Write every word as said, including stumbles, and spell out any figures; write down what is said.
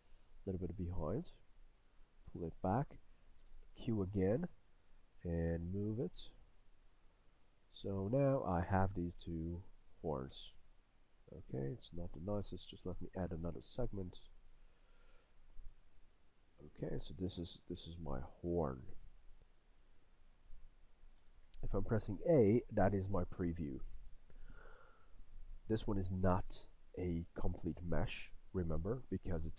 little bit behind, pull it back, Q again, and move it. So now I have these two horns. Okay, it's not the nicest, just let me add another segment. Okay, so this is this is my horn. If I'm pressing A, that is my preview. This one is not a complete mesh, remember, because it's